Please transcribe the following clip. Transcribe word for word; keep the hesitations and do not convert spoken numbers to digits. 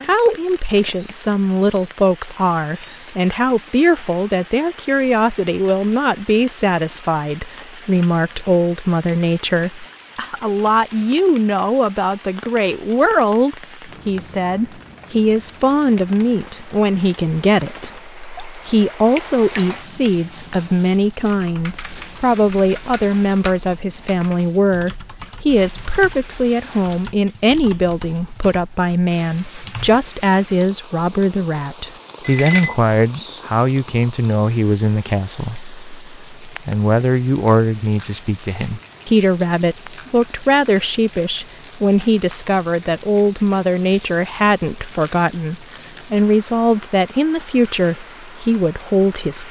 How impatient some little folks are, and how fearful that their curiosity will not be satisfied, remarked Old Mother Nature. A lot you know about the great world, he said. He is fond of meat when he can get it. He also eats seeds of many kinds. Probably other members of his family were. He is perfectly at home in any building put up by man, just as is Robber the Rat. He then inquired how you came to know he was in the castle, and whether you ordered me to speak to him. Peter Rabbit looked rather sheepish when he discovered that Old Mother Nature hadn't forgotten, and resolved that in the future he would hold his